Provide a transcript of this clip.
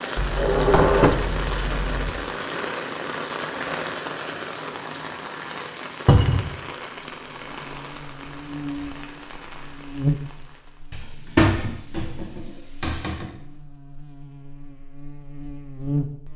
(no speech)